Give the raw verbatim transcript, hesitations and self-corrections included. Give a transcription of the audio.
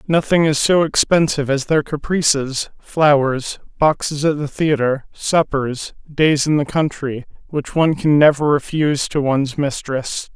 Nothing is so expensive as their caprices, flowers, boxes at the theater, suppers, days in the country, which one can never refuse to one's mistress.